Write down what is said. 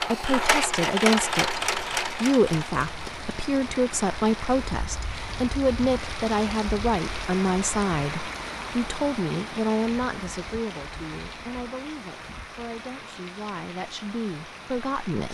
I protested against it. You, in fact, appeared to accept my protest and to admit that I had the right on my side. You told me that I am not disagreeable to you, and I believe it, for I don't see why that should be. Forgotten it.